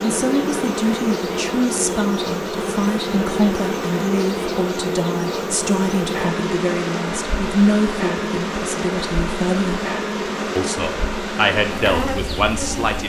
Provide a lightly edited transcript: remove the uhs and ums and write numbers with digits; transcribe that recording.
And so it was the duty of a true Spartan to fight and conquer and live or to die, striving to conquer the very last, with no thought of the possibility of failure. Also, I had dealt with one slight